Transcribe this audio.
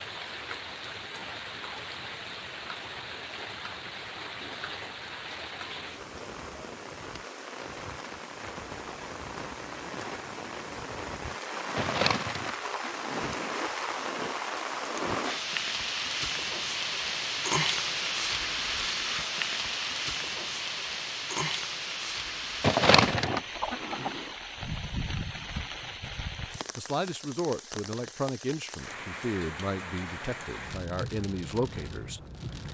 The slightest resort to an electronic instrument we feared might be detected by our enemy's locators